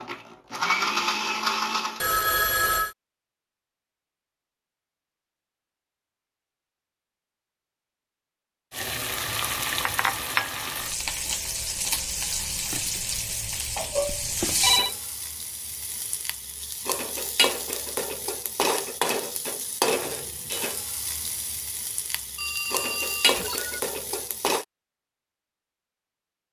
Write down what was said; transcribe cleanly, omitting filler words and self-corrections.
(no speech)